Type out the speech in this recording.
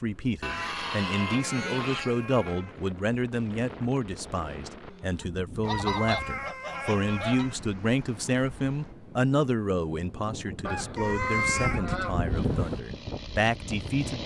repeated, an indecent overthrow doubled would render them yet more despised, and to their foes a laughter. For in view stood rank of seraphim, another row in posture to explode their second tire of thunder. Back defeated